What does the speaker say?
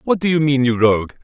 What do you mean, you rogue?